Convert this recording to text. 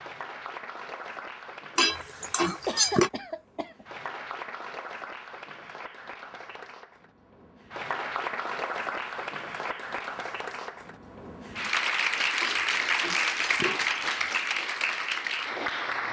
(no speech)